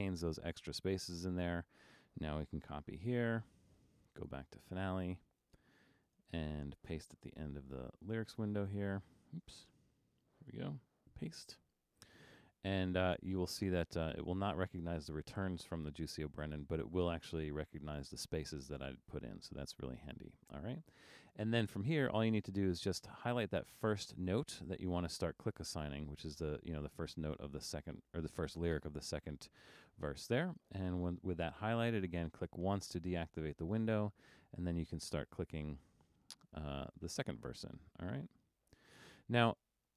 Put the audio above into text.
contains those extra spaces in there. Now we can copy here, go back to Finale, and paste at the end of the lyrics window here. Oops, here we go, paste. And you will see that it will not recognize the returns from the Juicy O'Brennan, but it will actually recognize the spaces that I put in, so that's really handy. All right, and then from here, all you need to do is just highlight that first note that you want to start click assigning, which is the the first note of the second, or the first lyric of the second verse there. And with that highlighted, again, click once to deactivate the window, and then you can start clicking the second verse in. All right, now